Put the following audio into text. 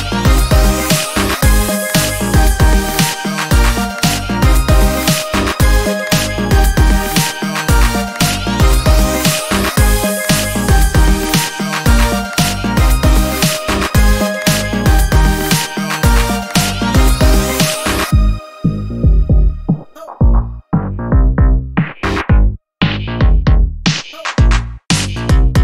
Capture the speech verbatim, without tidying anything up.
(no speech)